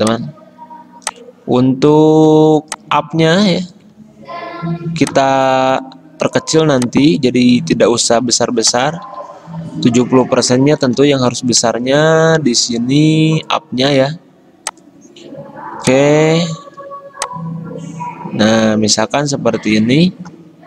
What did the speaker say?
teman. Untuk up-nya ya kita perkecil nanti, jadi tidak usah besar-besar. 70%-nya tentu yang harus besarnya di sini up-nya ya. Oke. Nah, misalkan seperti ini.